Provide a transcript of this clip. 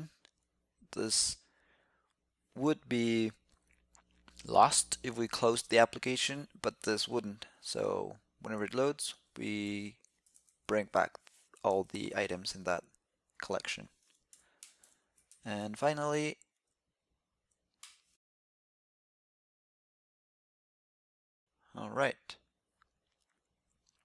this would be lost if we closed the application, but this wouldn't. So whenever it loads, we bring back all the items in that collection. And finally, all right.